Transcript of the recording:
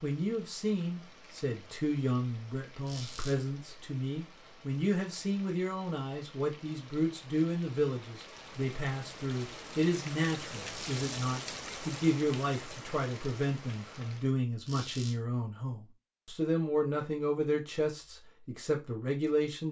"When you have seen," said 2 young Breton peasants to me, "when you have seen with your own eyes what these brutes do in the villages they pass through, it is natural, is it not, to give your life to try to prevent them from doing as much in your own home." Most of them wore nothing over their chests except the regulation